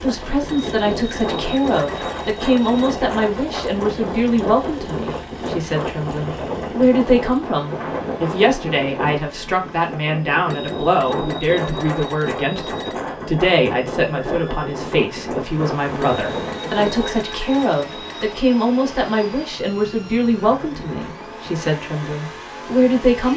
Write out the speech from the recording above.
Those presents that I took such care of, that came almost at my wish and were so dearly welcome to me," she said, trembling. "Where did they come from?" "If yesterday I'd have struck that man down at a blow who dared to breathe a word against you, today I'd set my foot upon his face if he was my brother." "That I took such care of, that came almost at my wish and were so dearly welcome to me," she said, trembling. "Where did they come from?"